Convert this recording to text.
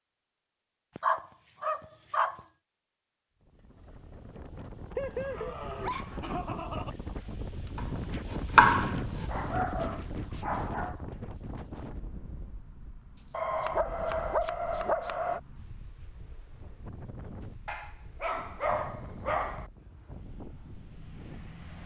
(no speech)